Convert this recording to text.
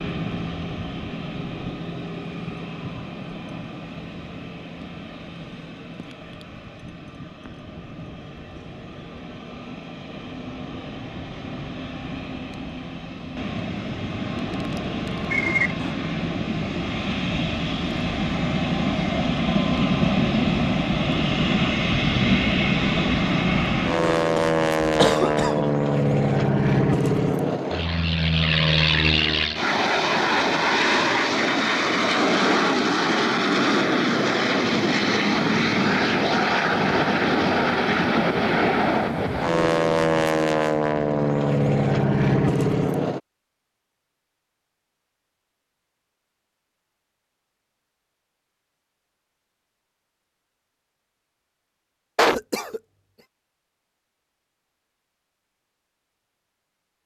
(no speech)